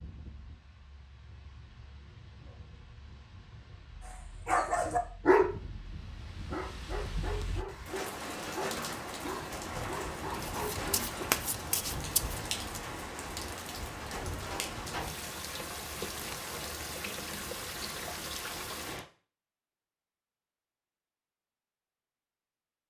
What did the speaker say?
(no speech)